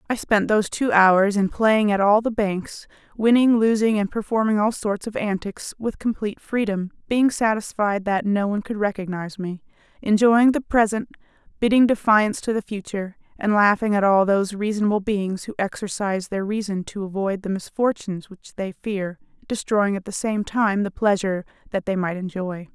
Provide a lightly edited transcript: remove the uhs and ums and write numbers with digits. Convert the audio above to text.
I spent those 2 hours in playing at all the banks, winning, losing, and performing all sorts of antics with complete freedom, being satisfied that no one could recognize me, enjoying the present, bidding defiance to the future, and laughing at all those reasonable beings who exercise their reason to avoid the misfortunes which they fear, destroying at the same time the pleasure that they might enjoy.